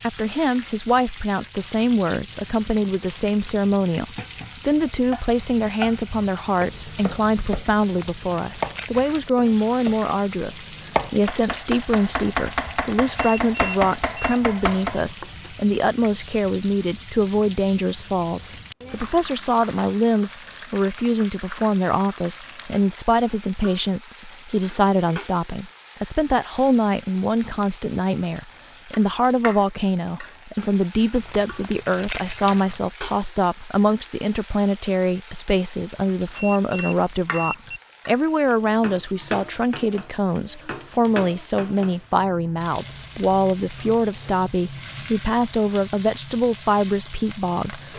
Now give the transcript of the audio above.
After him, his wife pronounced the same words, accompanied with the same ceremonial. Then the two, placing their hands upon their hearts, inclined profoundly before us. The way was growing more and more arduous, the ascent steeper and steeper. The loose fragments of rock trembled beneath us, and the utmost care was needed to avoid dangerous falls. The professor saw that my limbs were refusing to perform their office, and in spite of his impatience, he decided on stopping. I spent that whole night in one constant nightmare, in the heart of a volcano, and from the deepest depths of the earth I saw myself tossed up amongst the interplanetary spaces under the form of an eruptive rock. Everywhere around us we saw truncated cones, formerly so many fiery mouths. The wall of the fjord of Stapi, we passed over a vegetable fibrous peat bog,